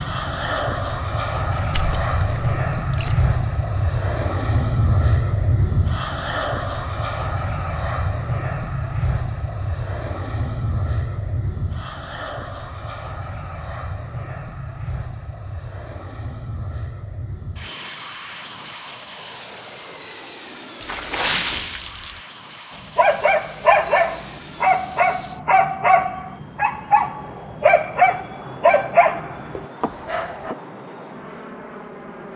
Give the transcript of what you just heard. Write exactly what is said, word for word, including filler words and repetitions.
(no speech)